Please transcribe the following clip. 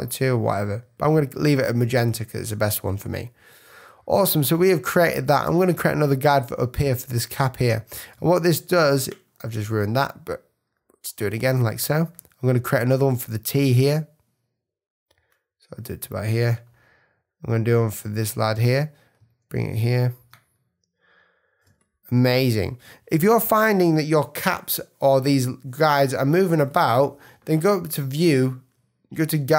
2 or whatever. But I'm going to leave it at magenta because it's the best one for me. Awesome, so we have created that. I'm going to create another guide for up here for this cap here. And what this does, I've just ruined that, but let's do it again like so. I'm going to create another one for the T here. So I'll do it to about here. I'm going to do one for this lad here. Bring it here. Amazing. If you're finding that your caps or these guides are moving about, then go up to view, go to guide.